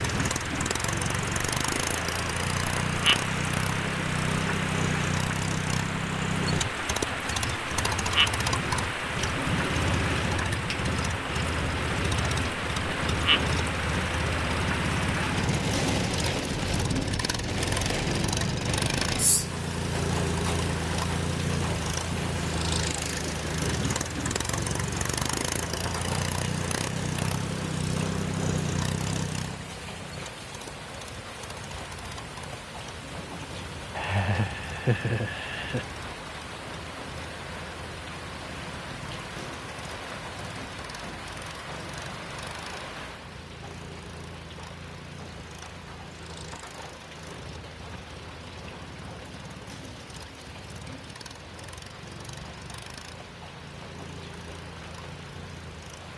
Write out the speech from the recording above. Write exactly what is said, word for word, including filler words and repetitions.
(no speech)